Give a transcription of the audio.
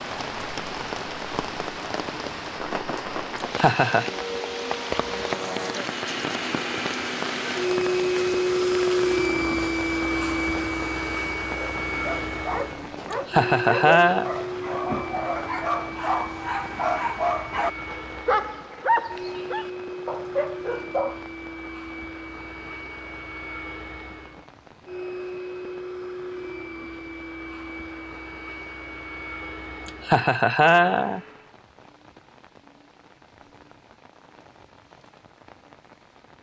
(no speech)